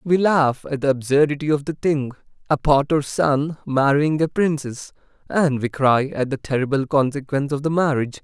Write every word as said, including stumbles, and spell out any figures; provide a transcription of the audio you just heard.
We laugh at the absurdity of the thing, a potter's son marrying a princess, and we cry at the terrible consequence of the marriage.